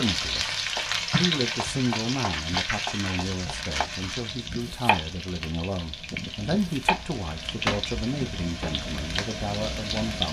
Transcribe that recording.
He lived a single man on the patrimonial estate until he grew tired of living alone, and then he took to wife the daughter of a neighbouring gentleman with a dower of £1,000.